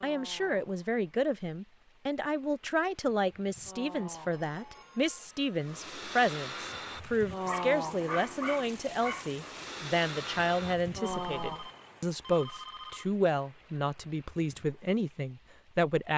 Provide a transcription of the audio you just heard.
I am sure it was very good of him, and I will try to like Miss Stevens for that." Miss Stevens' presence proved scarcely less annoying to Elsie than the child had anticipated. "Us both too well not to be pleased with anything that would